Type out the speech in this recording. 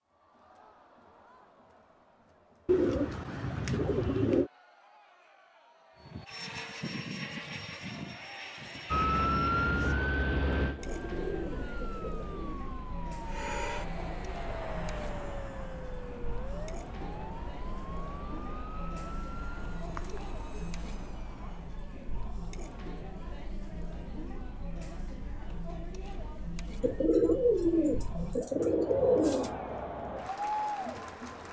(no speech)